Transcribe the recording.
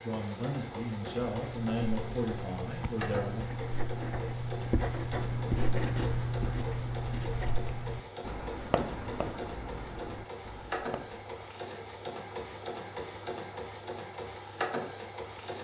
John Wednesday himself, a man of 45 or thereabouts.